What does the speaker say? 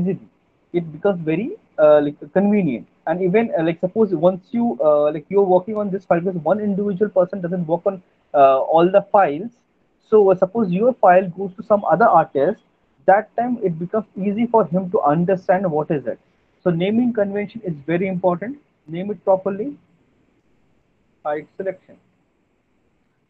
easily. It becomes very like convenient. And even like suppose once you like you're working on this file, because one individual person doesn't work on all the files. So suppose your file goes to some other artist, that time it becomes easy for him to understand what is it. So naming convention is very important. Name it properly. Hide selection.